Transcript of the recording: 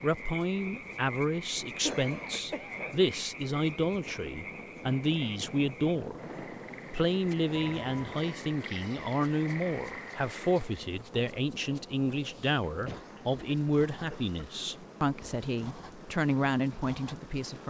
rapine, avarice, expense. This is idolatry, and these we adore. Plain living and high thinking are no more, have forfeited their ancient English dower of inward happiness. Trunk, said he, turning round and pointing to the piece of